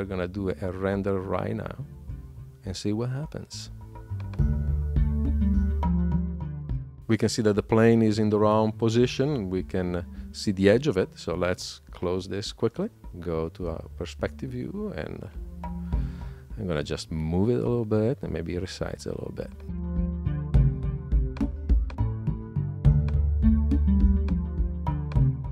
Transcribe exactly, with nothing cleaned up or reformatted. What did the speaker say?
We're gonna do a render right now and see what happens. We can see that the plane is in the wrong position. We can see the edge of it. So let's close this quickly. Go to our perspective view, and I'm gonna just move it a little bit and maybe resize it a little bit.